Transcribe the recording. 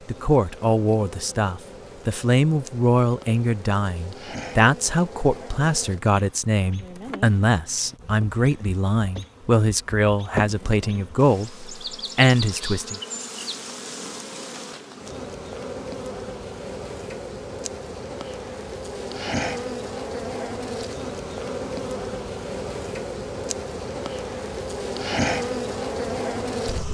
The court all wore the stuff, the flame of royal anger dying. That's how court plaster got its name, unless I'm greatly lying. Well, his grill has a plating of gold, and his twisting.